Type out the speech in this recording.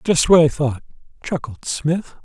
Just what I thought, chuckled Smith.